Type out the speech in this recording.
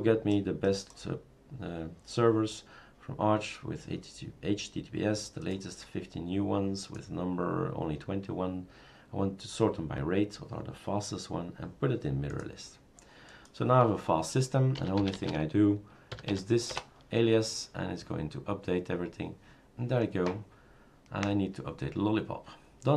Get me the best servers from Arch with HTTPS, the latest 15 new ones with number only 21. I want to sort them by rate, what are the fastest one, and put it in mirror list. So now I have a fast system, and the only thing I do is this alias, and it's going to update everything. And there I go. And I need to update Lollipop.